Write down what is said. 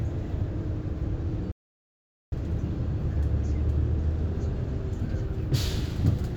(no speech)